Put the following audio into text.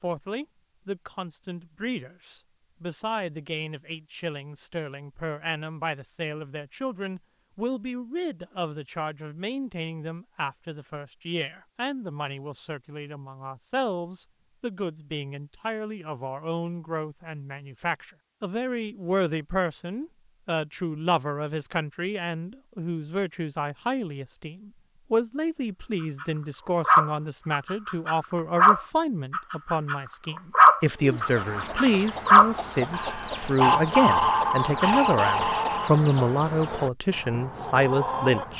Fourthly, the constant breeders, beside the gain of 8s. sterling per annum by the sale of their children, will be rid of the charge of maintaining them after the first year, and the money will circulate among ourselves, the goods being entirely of our own growth and manufacture. A very worthy person, a true lover of his country, and whose virtues I highly esteem, was lately pleased in discoursing on this matter to offer a refinement upon my scheme. If the observer is pleased, he will sit through again, and take another round. From the mulatto politician Silas Lynch.